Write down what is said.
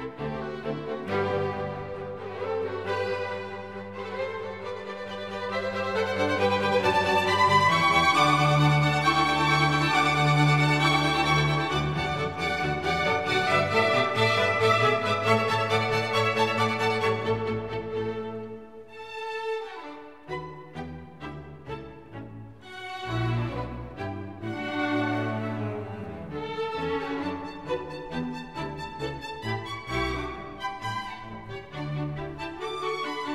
(no speech)